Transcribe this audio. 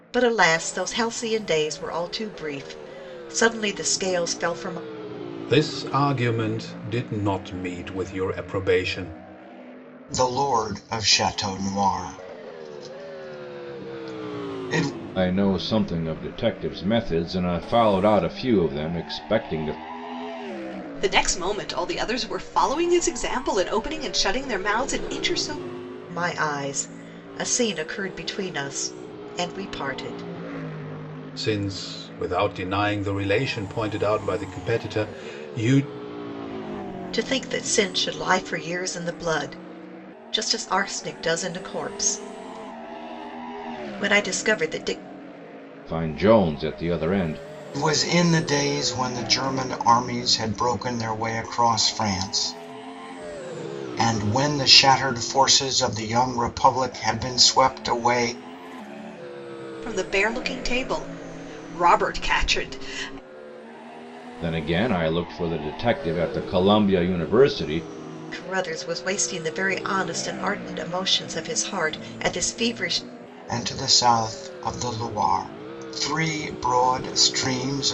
But alas, those halcyon days were all too brief. Suddenly the scales fell from... This argument did not meet with your approbation. The Lord of Chateau Noir. I know something of detectives' methods, and I followed out a few of them, expecting to... The next moment all the others were following his example and opening and shutting their mouths in nature so... My eyes. A scene occurred between us, and we parted. Since, without denying the relation pointed out by the competitor, you... To think that sin should lie for years in the blood, just as arsenic does in a corpse. When I discovered that Dick... Find Jones at the other end. It was in the days when the German armies had broken their way across France, and when the shattered forces of the young Republic had been swept away. From the bare-looking table, Robert Catchard. Then again I looked for the detective at the Columbia University. Carruthers was wasting the very honest and ardent emotions of his heart at this feverish... And to the south of the Loire, 3 broad streams